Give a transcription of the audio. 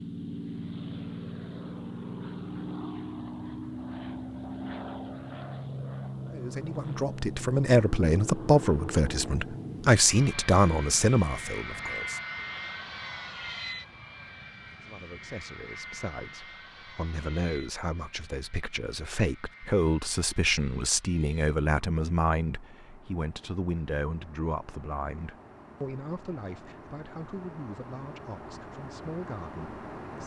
Has anyone dropped it from an aeroplane as a Bovril advertisement? I've seen it done on a cinema film, of course. There's a lot of accessories, besides. One never knows how much of those pictures are fake. Cold suspicion was stealing over Latimer's mind. He went to the window and drew up the blind. In Afterlife, about how to remove a large ox from a small garden.